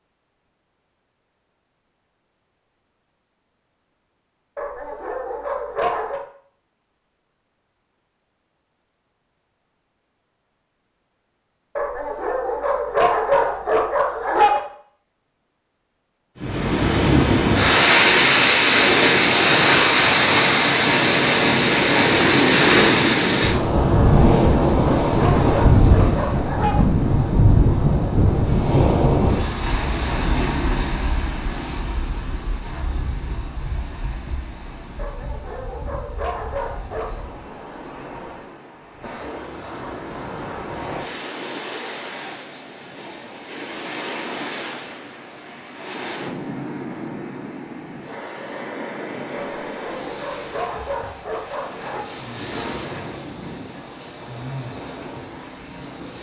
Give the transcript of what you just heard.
(no speech)